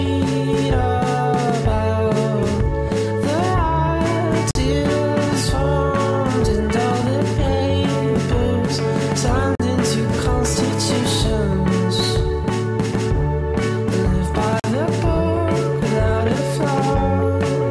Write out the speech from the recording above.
(no speech)